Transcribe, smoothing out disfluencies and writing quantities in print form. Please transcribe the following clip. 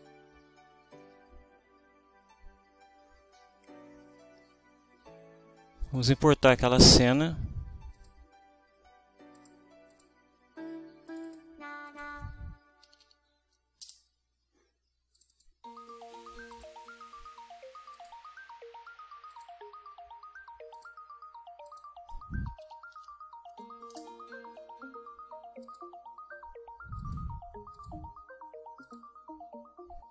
Vamos importar aquela cena.